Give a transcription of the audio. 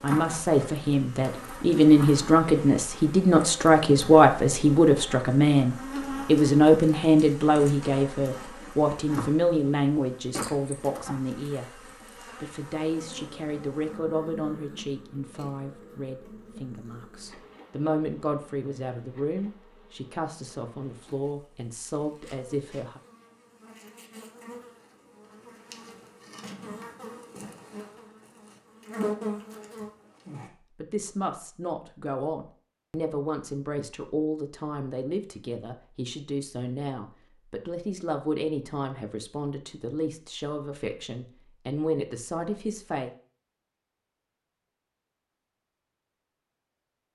I must say for him that, even in his drunkenness, he did not strike his wife as he would have struck a man. It was an open-handed blow he gave her, what in familiar language is called a box on the ear. But for days she carried the record of it on her cheek in 5 red finger marks. The moment Godfrey was out of the room, she cast herself on the floor and sobbed as if her heart... But this must not go on. He never once embraced her all the time they lived together. He should do so now. But Letty's love would any time have responded to the least show of affection, and when at the sight of his face